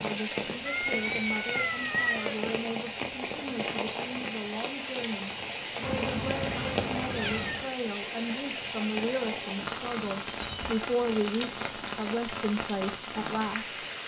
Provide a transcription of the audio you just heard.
For the specific day, the mother and child were unable to continue to the long journey, where the brave mother was frail and weak from the wearisome struggle, before we reached a resting place at last.